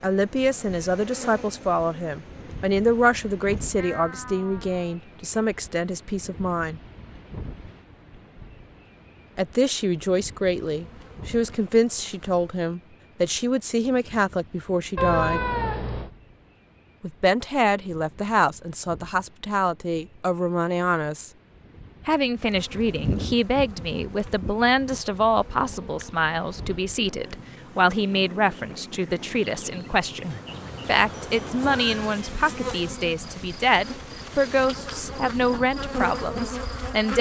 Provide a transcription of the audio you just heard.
Alypius and his other disciples followed him, and in the rush of the great city Augustine regained, to some extent, his peace of mind. At this she rejoiced greatly. She was convinced, she told him, that she would see him a Catholic before she died. With bent head he left the house and sought the hospitality of Romanianus. Having finished reading, he begged me, with the blandest of all possible smiles, to be seated, while he made reference to the treatise in question. Fact, it's money in one's pocket these days to be dead, for ghosts have no rent problems, and